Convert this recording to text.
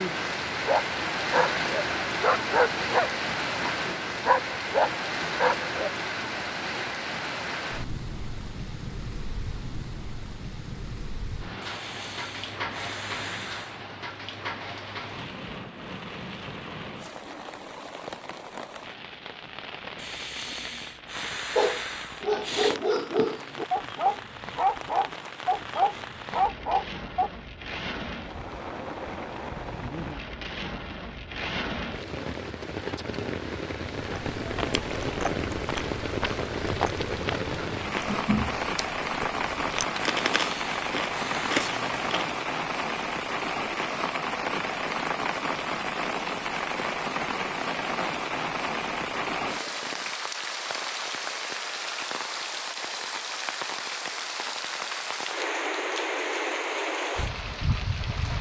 (no speech)